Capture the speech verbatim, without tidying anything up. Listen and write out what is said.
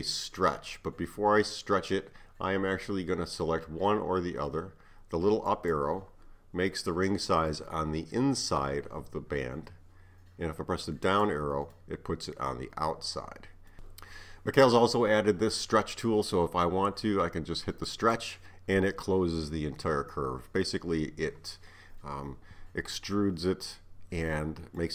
stretch. But before I stretch it, I am actually going to select one or the other. The little up arrow makes the ring size on the inside of the band, and if I press the down arrow, it puts it on the outside. Mikhail's also added this stretch tool, so if I want to, I can just hit the stretch and it closes the entire curve. Basically, it um, extrudes it and makes